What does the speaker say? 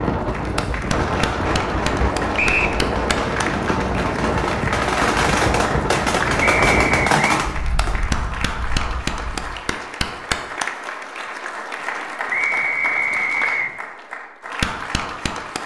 (no speech)